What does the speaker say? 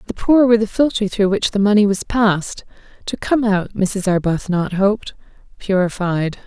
The poor were the filter through which the money was passed, to come out, Mrs. Arbuthnot hoped, purified.